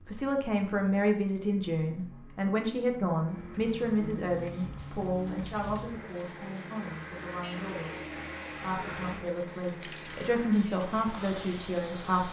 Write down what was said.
Priscilla came for a merry visit in June, and when she had gone, Mr. and Mrs. Irving, Paul and Charlotte and Ford came home with the line doors, after Tom carelessly, addressing himself half to those who cheering, half